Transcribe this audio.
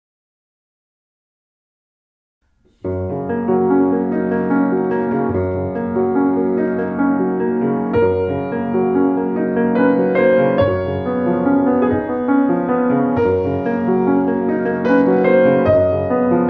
(no speech)